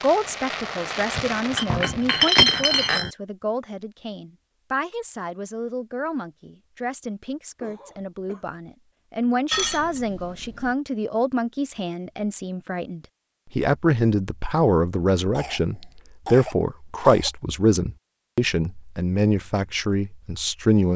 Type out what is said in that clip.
Gold spectacles rested on his nose, and he pointed toward the Prince with a gold-headed cane. By his side was a little girl monkey, dressed in pink skirts and a blue bonnet. And when she saw Zingle, she clung to the old monkey's hand and seemed frightened. He apprehended the power of the resurrection. Therefore, Christ was risen. And manufactory and strenuous